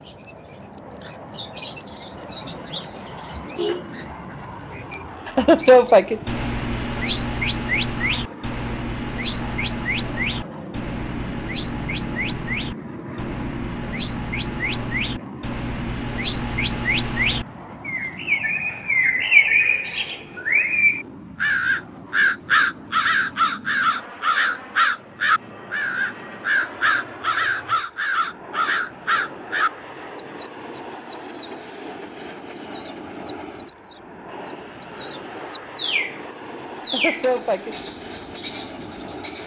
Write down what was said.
So fucking. No fucking.